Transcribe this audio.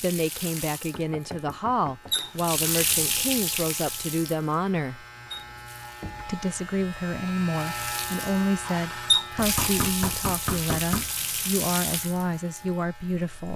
Then they came back again into the hall, while the merchant kings rose up to do them honor. To disagree with her any more, and only said, "How sweetly you talk, Yoletta. You are as wise as you are beautiful."